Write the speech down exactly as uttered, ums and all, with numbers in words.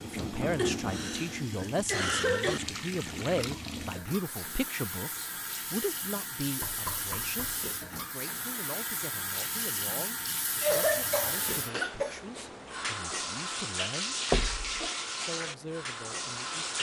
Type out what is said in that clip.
If your parents tried to teach you your lessons in the most agreeable way by beautiful picture books, would it not be ungracious, ungrateful, and altogether naughty and wrong to close your eyes to those pictures and refuse to learn? So observable in the Eastern